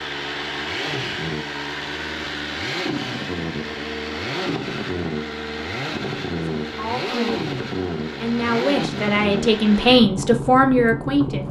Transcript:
And now wish that I had taken pains to form your acquaintance.